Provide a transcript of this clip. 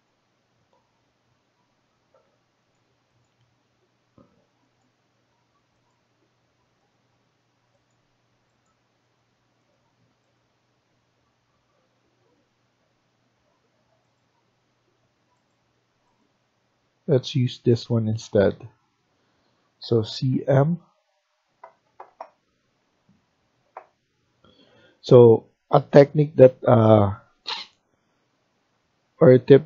Let's use this one instead. So CM. So a technique that or a tip